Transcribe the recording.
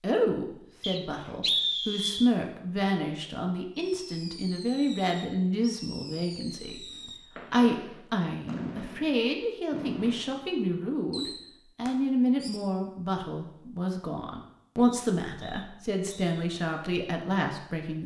"Oh," said Buttle, whose smirk vanished on the instant in a very red and dismal vacancy. I'm afraid he'll think me shockingly rude." And in a minute more, Buttle was gone. "What's the matter?" said Stanley sharply, at last breaking